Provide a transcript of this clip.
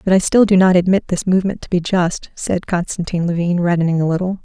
But I still do not admit this movement to be just, said Konstantin Levin, reddening a little.